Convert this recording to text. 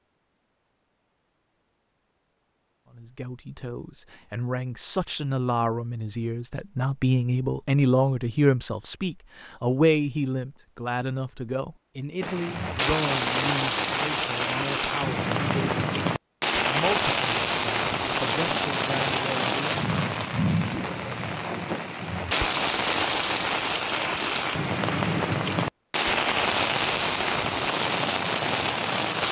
on his gouty toes, and rang such an alarum in his ears that, not being able any longer to hear himself speak, away he limped, glad enough to go. In Italy, Rome used greater and more powerful than a multitude of Augustus ran away.